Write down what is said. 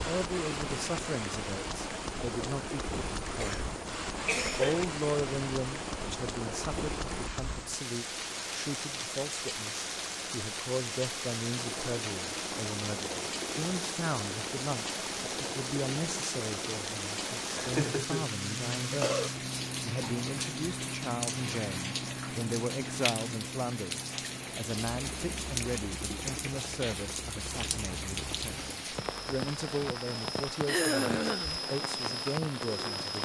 Horrible as were the sufferings of it, they did not equal the pain. Old law of England, which had been suffered at the trumpet salute, treated the false witness, who had caused death by means of perjury, as a murderer. James found, with delight, that it would be unnecessary for him to explain his father in dying birth. He had been introduced to Charles and James when they were exiles in Flanders, as a man fit and ready for the infamous service of assassinating the Prince. For an interval of only 48 hours, Oates was again brought into the